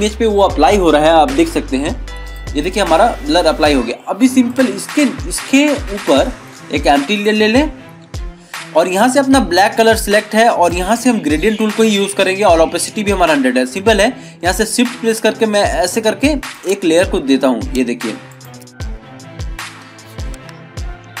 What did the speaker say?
Image पे वो apply हो रहा है, आप देख सकते हैं। ये देखिए हमारा ब्लर अप्लाई हो गया। अभी सिंपल इसके ऊपर एक एम्प्टी लेयर ले लें और यहाँ से अपना ब्लैक कलर सिलेक्ट है और यहाँ से हम ग्रेडियंट टूल को ही यूज़ करेंगे और ऑपेसिटी भी हमारा 100 है। सिंपल है, यहाँ से शिफ्ट प्रेस करके मैं ऐसे करके एक लेयर को देता हूँ। ये देखिए